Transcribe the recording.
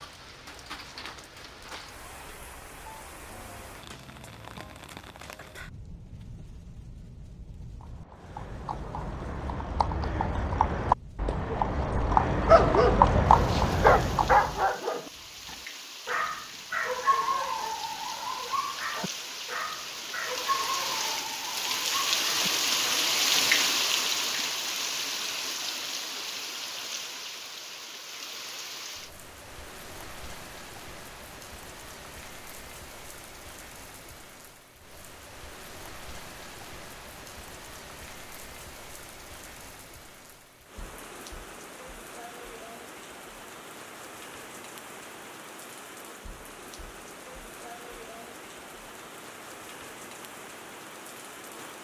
(no speech)